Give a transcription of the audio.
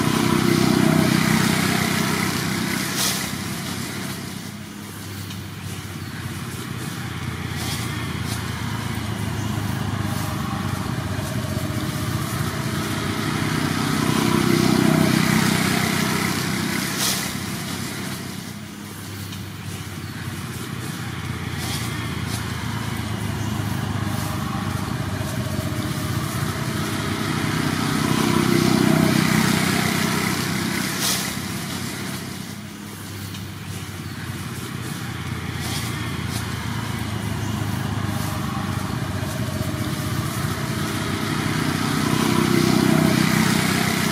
(no speech)